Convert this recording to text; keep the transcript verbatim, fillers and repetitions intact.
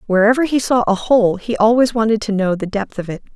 Wherever he saw a hole, he always wanted to know the depth of it.